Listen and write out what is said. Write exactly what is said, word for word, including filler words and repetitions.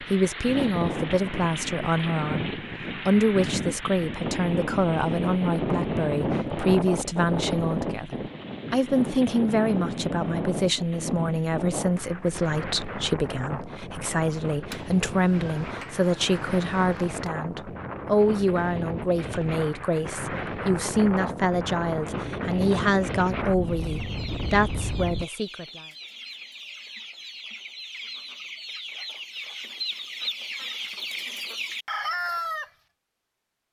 He was peeling off the bit of plaster on her arm, under which the scrape had turned the colour of an unripe blackberry previous to vanishing altogether. "I've been thinking very much about my position this morning ever since it was light," she began, excitedly and trembling so that she could hardly stand. "Oh, you are an ungrateful maid, Grace. You've seen that fella Giles, and he has got over you. That's where the secret lies."